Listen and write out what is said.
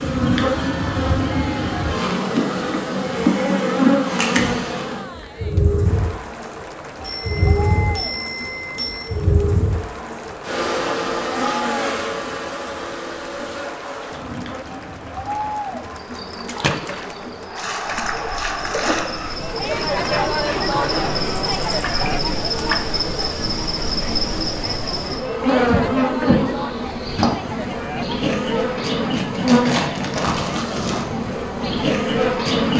(no speech)